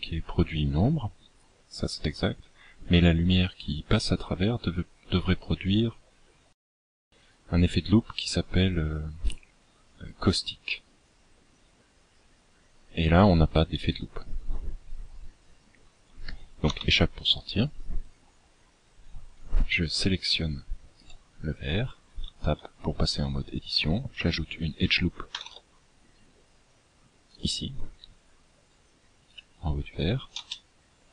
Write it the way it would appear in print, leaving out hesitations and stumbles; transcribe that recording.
qui produit une ombre, ça c'est exact, mais la lumière qui passe à travers devrait produire un effet de loupe qui s'appelle caustique. Et là, on n'a pas d'effet de loupe. Donc, échappe pour sortir. Je sélectionne le vert, tape pour passer en mode édition, j'ajoute une edge loop ici, en haut du vert.